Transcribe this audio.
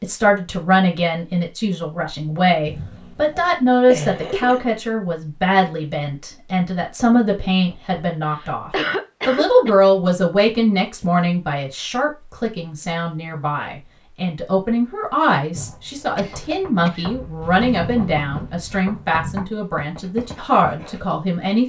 It started to run again in its usual rushing way, but Dot noticed that the cowcatcher was badly bent and that some of the paint had been knocked off. The little girl was awakened next morning by a sharp clicking sound nearby, and opening her eyes, she saw a tin monkey running up and down, a string fastened to a branch of the tree. Hard to call him anything